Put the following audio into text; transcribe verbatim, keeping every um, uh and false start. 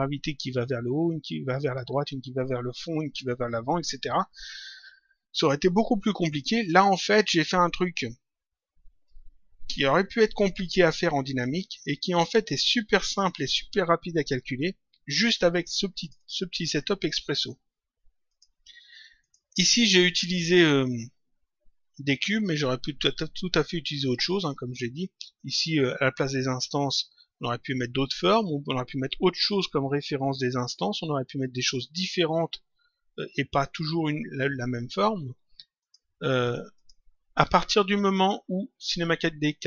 gravité qui va vers le haut, une qui va vers la droite, une qui va vers le fond, une qui va vers l'avant, et cetera. Ça aurait été beaucoup plus compliqué. Là, en fait, j'ai fait un truc qui aurait pu être compliqué à faire en dynamique et qui, en fait, est super simple et super rapide à calculer, juste avec ce petit, ce petit setup expresso. Ici, j'ai utilisé euh, des cubes, mais j'aurais pu tout à, tout à fait utiliser autre chose, hein, comme j'ai dit. Ici, euh, à la place des instances, on aurait pu mettre d'autres formes, ou on aurait pu mettre autre chose comme référence des instances, on aurait pu mettre des choses différentes euh, et pas toujours une, la, la même forme. Euh, à partir du moment où Cinema quatre D